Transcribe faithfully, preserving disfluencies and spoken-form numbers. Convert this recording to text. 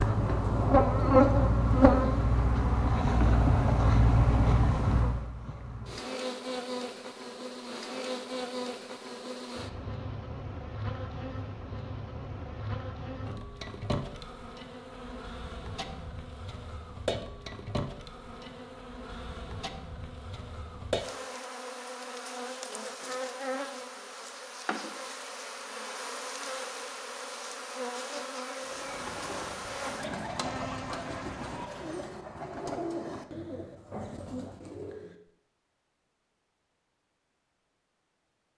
(no speech)